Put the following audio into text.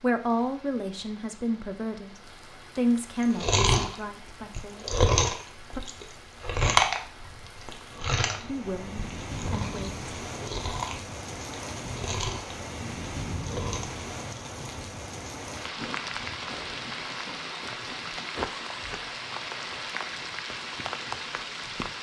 Where all relation has been perverted, things cannot be set right by faith. Be willing and wait.